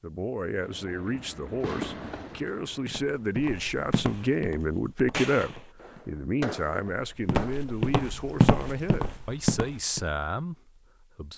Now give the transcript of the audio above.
The boy, as they reached the horse, carelessly said that he had shot some game and would pick it up, in the meantime asking the men to lead his horse on ahead. "I say, Sam,"